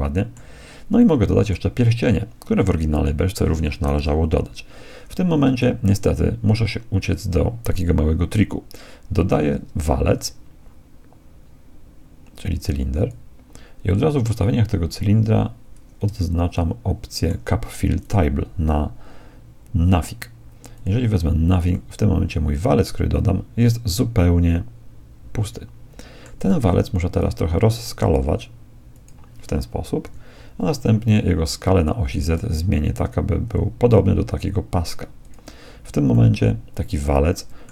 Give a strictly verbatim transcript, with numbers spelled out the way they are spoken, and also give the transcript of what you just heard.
Ładnie. No i mogę dodać jeszcze pierścienie, które w oryginalnej beczce również należało dodać. W tym momencie niestety muszę się uciec do takiego małego triku. Dodaję walec, czyli cylinder, i od razu w ustawieniach tego cylindra odznaczam opcję Cup Fill Table na Nothing. Jeżeli wezmę Nothing, w tym momencie mój walec, który dodam, jest zupełnie pusty. Ten walec muszę teraz trochę rozskalować w ten sposób, a następnie jego skalę na osi Z zmienię tak, aby był podobny do takiego paska. W tym momencie taki walec